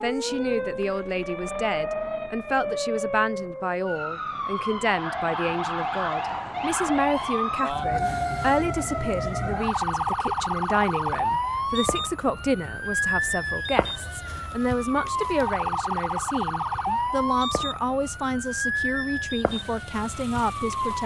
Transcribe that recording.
Then she knew that the old lady was dead, and felt that she was abandoned by all, and condemned by the angel of God. Mrs. Merrithew and Catherine early disappeared into the regions of the kitchen and dining room, for the 6 o'clock dinner was to have several guests, and there was much to be arranged and overseen. The lobster always finds a secure retreat before casting off his protection.